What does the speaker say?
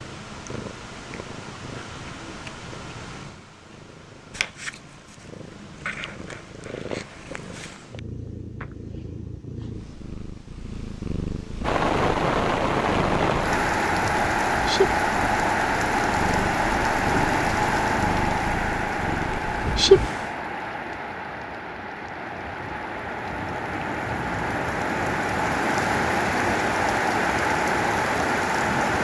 Sheep.